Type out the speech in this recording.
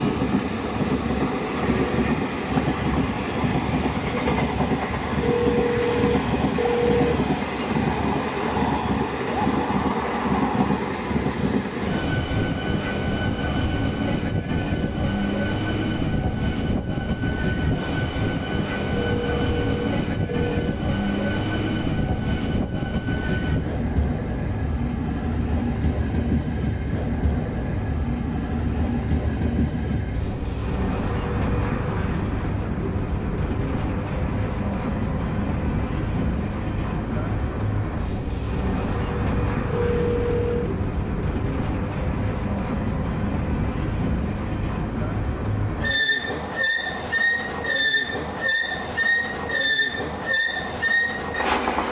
(no speech)